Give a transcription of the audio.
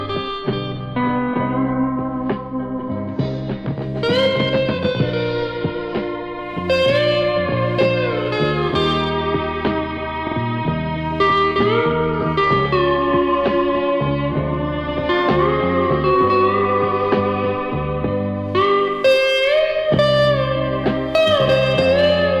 (no speech)